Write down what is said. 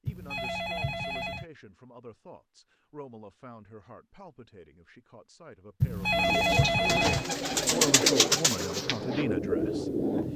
Even under strong solicitation from other thoughts, Romola found her heart palpitating if she caught sight of a pair of or of a short woman in a contadina dress.